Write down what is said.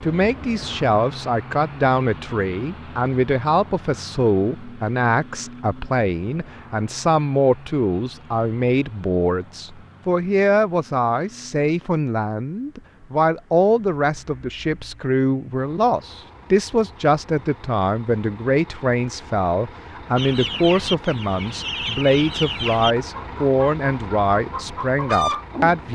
To make these shelves, I cut down a tree and with the help of a saw, an axe, a plane and some more tools, I made boards. For here was I, safe on land, while all the rest of the ship's crew were lost. This was just at the time when the great rains fell, and in the course of a month, blades of rice, corn and rye sprang up.